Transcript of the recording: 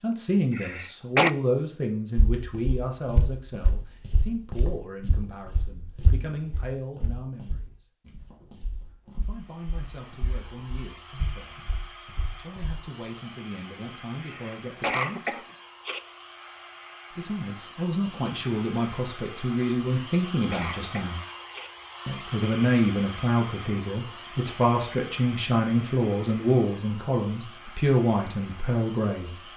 And seeing this, all those things in which we ourselves excel seem poor in comparison, becoming pale in our memories. "If I bind myself to work 1 year," he said, "shall I have to wait until the end of that time before I get the praise? Besides, I was not quite sure that my prospects were really worth thinking about just now. Because of a nave and a cloud cathedral, its far-stretching, shining floors and walls and columns, pure white and pearl grey,